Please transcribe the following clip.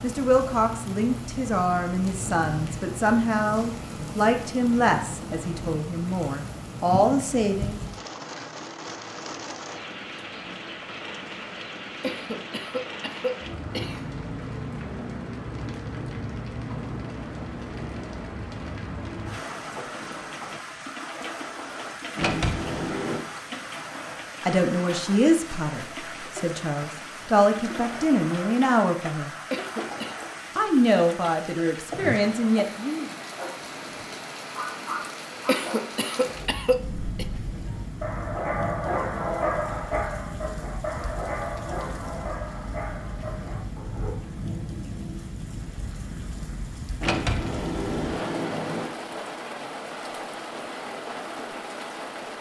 Mr. Wilcox linked his arm in his son's, but somehow liked him less as he told him more. All the savings I don't know where she is, Potter, said Charles. Dolly kept back dinner nearly an hour for her. I know by bitter experience, and yet you...